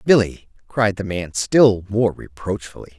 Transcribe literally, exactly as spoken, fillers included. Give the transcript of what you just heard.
"Billy," cried the man still more reproachfully,